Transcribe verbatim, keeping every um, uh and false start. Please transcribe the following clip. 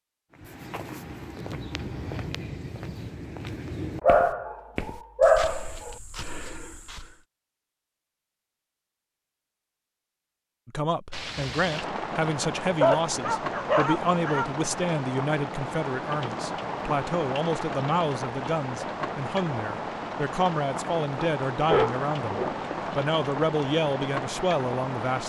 Come up, and Grant, having such heavy losses, would be unable to withstand the united Confederate armies, plateau almost at the mouths of the guns, and hung there, their comrades falling dead or dying around them. But now the rebel yell began to swell along the vast